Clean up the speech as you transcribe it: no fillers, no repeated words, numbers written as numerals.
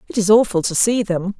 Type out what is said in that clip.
It is awful to see them.